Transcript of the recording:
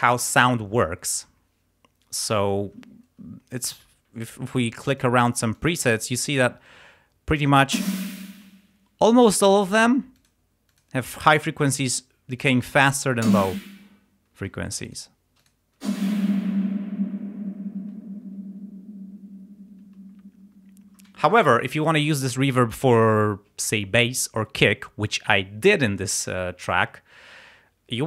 how sound works. So it's, if we click around some presets, you see that pretty much almost all of them have high frequencies decaying faster than low frequencies. However, if you want to use this reverb for, say, bass or kick, which I did in this track, you